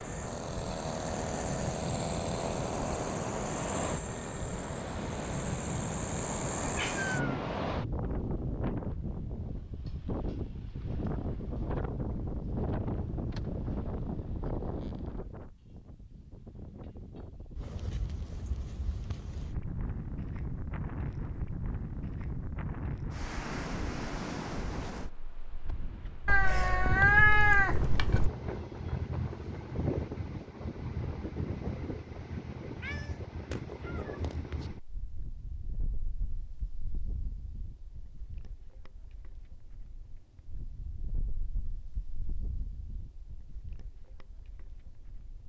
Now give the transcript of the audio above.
(no speech)